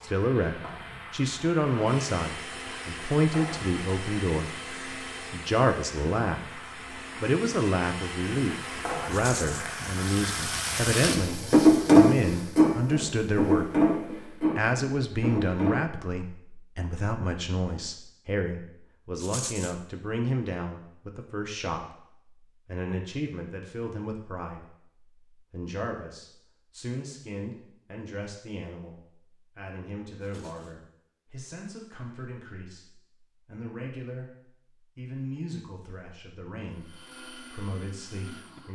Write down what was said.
Still erect, she stood on one side and pointed to the open door. Jarvis laughed, but it was a laugh of relief rather than amusement. Evidently, the men understood their work, as it was being done rapidly and without much noise. Harry was lucky enough to bring him down with the first shot, and an achievement that filled him with pride. Then Jarvis soon skinned and dressed the animal, adding him to their larder. His sense of comfort increased, and the regular, even musical thresh of the rain promoted sleep.